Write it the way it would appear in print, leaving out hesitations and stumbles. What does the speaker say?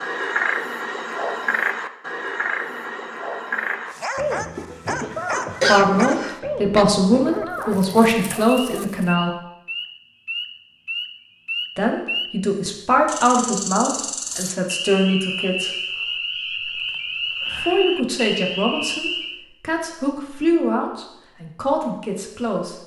Carnival, the boss woman who was washing clothes in the canal. Then he took his pipe out of his mouth and said sternly to Kit, "Before you could say Jack Robinson, Cat's hook flew around and caught in Kit's clothes.